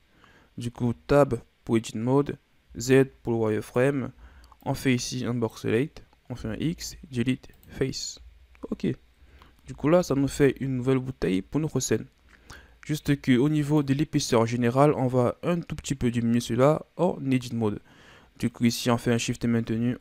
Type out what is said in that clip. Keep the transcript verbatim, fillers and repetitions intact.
Du coup, Tab pour Edit Mode, Z pour le wireframe. On fait ici un box select, on fait un X, delete face. Ok. Du coup là, ça nous fait une nouvelle bouteille pour notre scène. Juste que au niveau de l'épaisseur générale, on va un tout petit peu diminuer cela en Edit Mode. Du coup ici, on fait un Shift maintenu,